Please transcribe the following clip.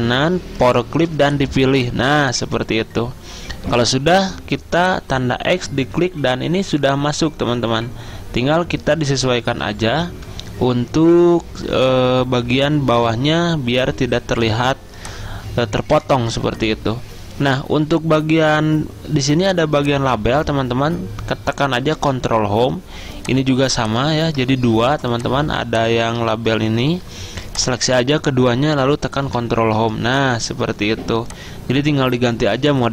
kanan, power clip dan dipilih. Nah, seperti itu. Kalau sudah, kita tanda X diklik dan ini sudah masuk teman-teman. Tinggal kita disesuaikan aja untuk bagian bawahnya biar tidak terlihat terpotong seperti itu. Nah, untuk bagian di sini ada bagian label teman-teman, tekan aja Control Home. Ini juga sama ya, jadi dua teman-teman, ada yang label ini. Seleksi aja keduanya lalu tekan Control Home. Nah, seperti itu. Jadi tinggal diganti aja mode